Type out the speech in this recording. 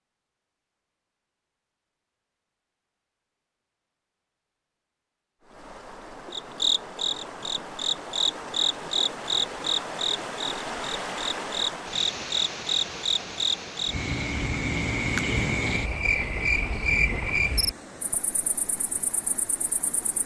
(no speech)